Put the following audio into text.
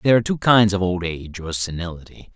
There are two kinds of old age or senility.